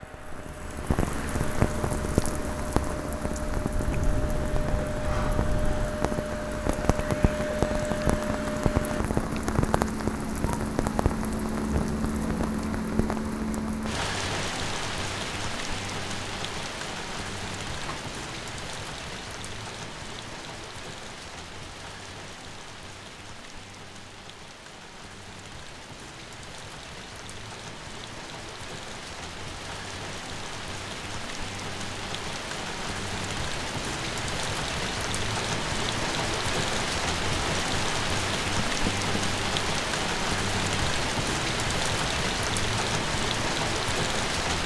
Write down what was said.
(no speech)